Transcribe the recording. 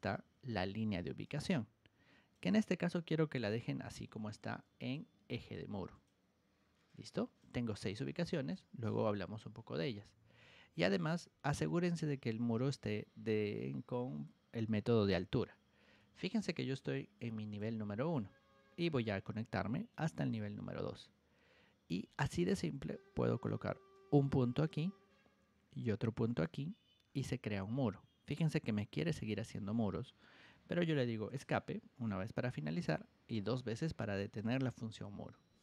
detectar la línea de ubicación, que en este caso quiero que la dejen así como está en eje de muro. ¿Listo? Tengo 6 ubicaciones, luego hablamos un poco de ellas. Y además, asegúrense de que el muro esté con el método de altura. Fíjense que yo estoy en mi nivel número 1 y voy a conectarme hasta el nivel número 2. Y así de simple puedo colocar un punto aquí y otro punto aquí y se crea un muro. Fíjense que me quiere seguir haciendo muros, pero yo le digo escape una vez para finalizar y 2 veces para detener la función muro.